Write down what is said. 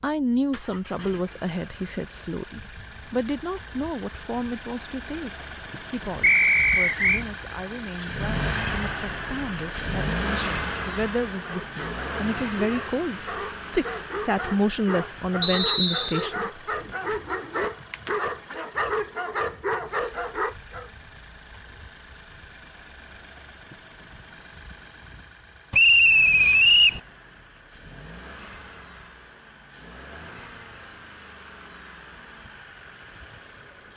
I knew some trouble was ahead, he said slowly, but did not know what form it was to take. He paused. For a few minutes I remained wrapped in the profoundest meditation. The weather was dismal and it was very cold. Fix sat motionless on a bench in the station.